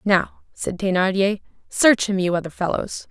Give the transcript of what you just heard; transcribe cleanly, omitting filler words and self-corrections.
"Now," said Thénardier, "search him, you other fellows."